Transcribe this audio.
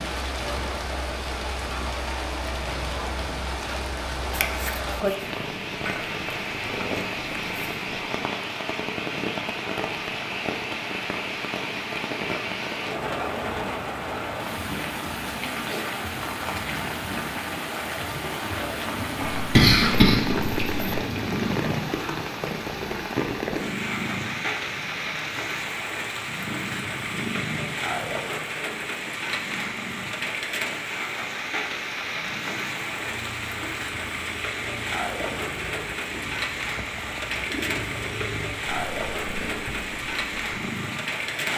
(no speech)